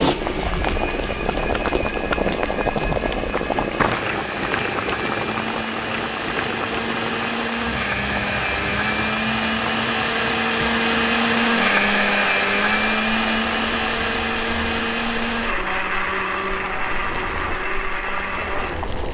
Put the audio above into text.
(no speech)